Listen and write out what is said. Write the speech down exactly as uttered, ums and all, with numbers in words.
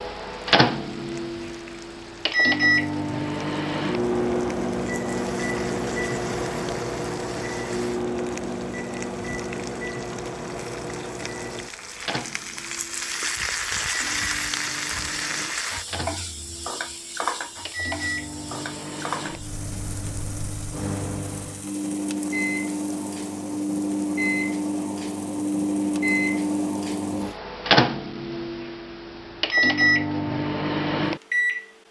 (no speech)